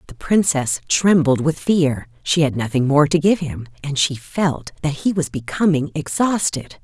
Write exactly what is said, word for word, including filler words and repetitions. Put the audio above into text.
The princess trembled with fear. She had nothing more to give him, and she felt that he was becoming exhausted.